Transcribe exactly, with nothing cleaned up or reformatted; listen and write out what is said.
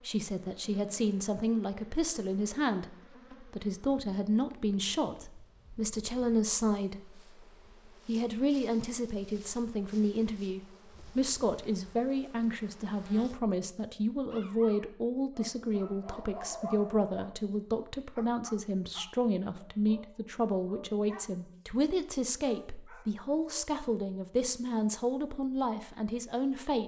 She said that she had seen something like a pistol in his hand, but his daughter had not been shot. Mister Challoner sighed. He had really anticipated something from the interview. Miss Scott is very anxious to have your promise that you will avoid all disagreeable topics with your brother till the doctor pronounces him strong enough to meet the trouble which awaits him. With its escape, the whole scaffolding of this man's hold upon life and his own fate